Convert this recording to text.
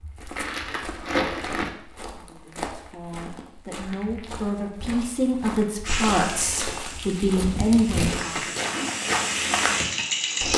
That no further piecing of its parts would be in any way.